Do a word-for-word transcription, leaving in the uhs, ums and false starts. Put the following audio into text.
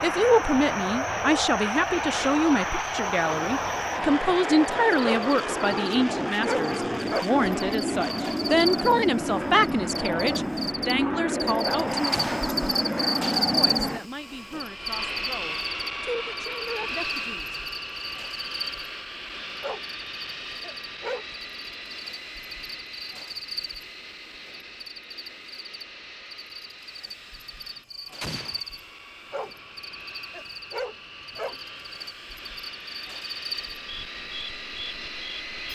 If you will permit me, I shall be happy to show you my picture gallery, composed entirely of works by the ancient masters, warranted as such. Then, throwing himself back in his carriage, Danglars called out to a voice that might be heard across the road, "To the Chamber of Deputies!"